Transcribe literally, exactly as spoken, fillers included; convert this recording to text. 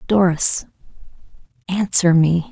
Doris, answer me.